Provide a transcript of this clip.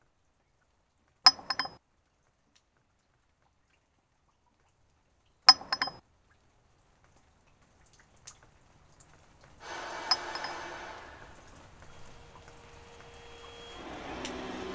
(no speech)